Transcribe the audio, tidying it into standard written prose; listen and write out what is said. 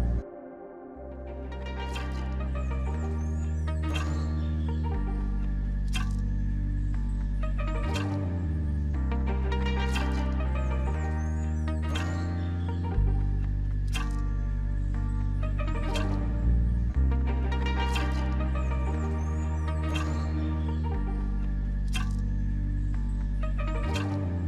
(no speech)